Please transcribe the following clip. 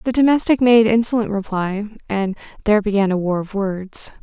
The domestic made insolent reply, and there began a war of words.